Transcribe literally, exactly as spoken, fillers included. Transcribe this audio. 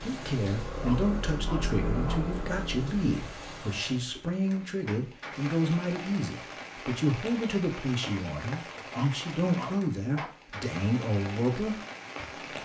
Take care and don't touch the trigger until you've got your bead, for she's spring triggered and goes mighty easy. But you hold her to the place you want her, and if she don't go there, dang old roper,